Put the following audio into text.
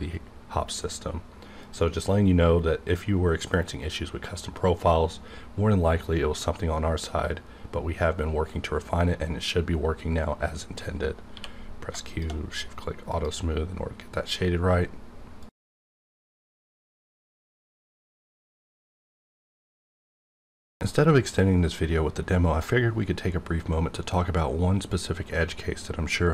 the hop system. So just letting you know that if you were experiencing issues with custom profiles, more than likely it was something on our side, but we have been working to refine it, and it should be working now as intended. Press Q, shift click auto smooth in order to get that shaded right. Instead of extending this video with the demo, I figured we could take a brief moment to talk about one specific edge case that I'm sure